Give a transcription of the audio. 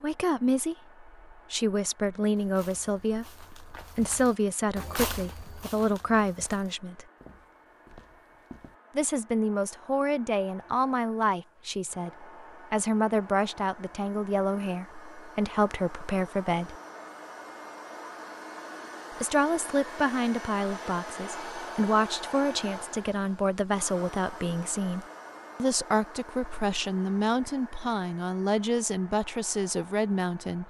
Wake up, Mizzy, she whispered, leaning over Sylvia, and Sylvia sat up quickly with a little cry of astonishment. This has been the most horrid day in all my life, she said, as her mother brushed out the tangled yellow hair and helped her prepare for bed. Estrella slipped behind a pile of boxes and watched for a chance to get on board the vessel without being seen. This Arctic repression, the mountain pine on ledges and buttresses of Red Mountain,